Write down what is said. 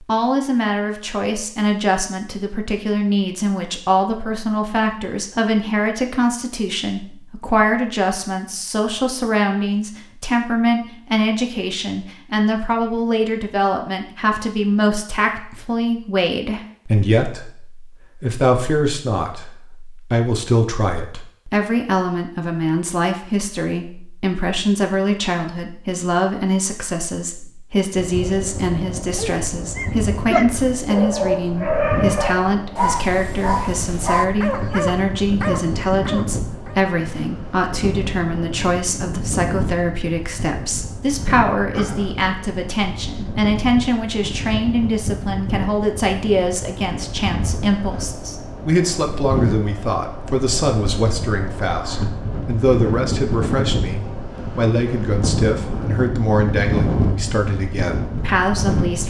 All is a matter of choice and adjustment to the particular needs in which all the personal factors of inherited constitution, acquired adjustments, social surroundings, temperament, and education, and their probable later development have to be most tactfully weighed. And yet, if thou fearest not, I will still try it. Every element of a man's life history, impressions of early childhood, his love and his successes, his diseases and his distresses, his acquaintances and his reading, his talent, his character, his sincerity, his energy, his intelligence, everything ought to determine the choice of the psychotherapeutic steps. This power is the active attention. An attention which is trained and disciplined can hold its ideas against chance impulses. We had slept longer than we thought, for the sun was westering fast, and though the rest had refreshed me, my leg had gone stiff and hurt the more in dangling when we started again. Paths of least